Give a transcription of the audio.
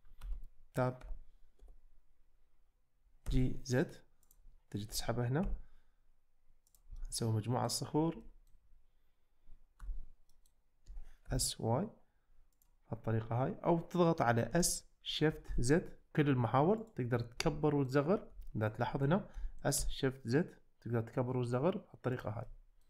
تاب جي زد، تجي تسحبه هنا، نسوي مجموعة صخور اس واي بهالطريقة هاي، او تضغط على اس شيفت زد كل المحاور، تقدر تكبر وتصغر. اذا تلاحظ هنا اس شيفت زد تقدر تكبر وتصغر بهالطريقة هاي.